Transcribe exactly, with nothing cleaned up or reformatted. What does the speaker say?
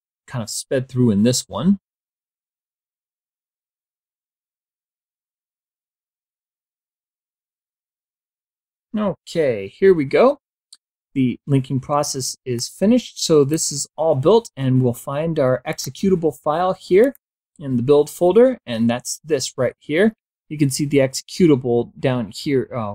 kind of sped through in this one. Okay, here we go. The linking process is finished, so this is all built, and we'll find our executable file here in the build folder, and that's this right here. You can see the executable down here, uh,